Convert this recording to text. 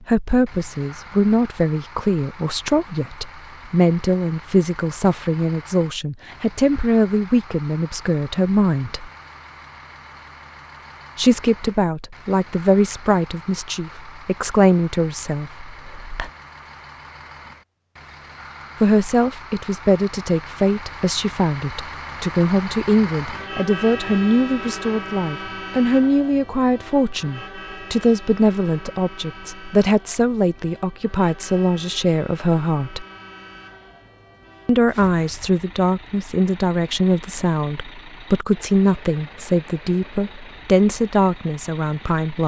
Her purposes were not very clear or strong yet. Mental and physical suffering and exhaustion had temporarily weakened and obscured her mind. She skipped about like the very sprite of mischief, exclaiming to herself. For herself, it was better to take fate as she found it, to go home to England and devote her newly restored life and her newly acquired fortune to those benevolent objects that had so lately occupied so large a share of her heart. She turned her eyes through the darkness in the direction of the sound, but could see nothing save the deeper, denser darkness around Pine Bluff.